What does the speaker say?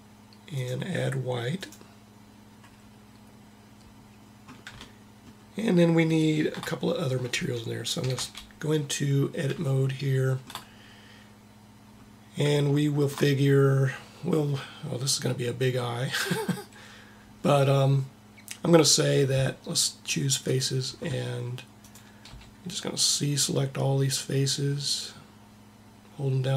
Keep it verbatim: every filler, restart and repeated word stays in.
and add white. And then we need a couple of other materials in there. So I'm going to go into edit mode here, and we will figure, well, oh, this is going to be a big eye. But um, I'm going to say that let's choose faces, and I'm just going to C select all these faces, hold them down